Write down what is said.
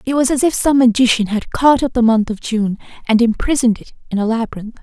It was as if some magician had caught up the month of June and imprisoned it in a labyrinth.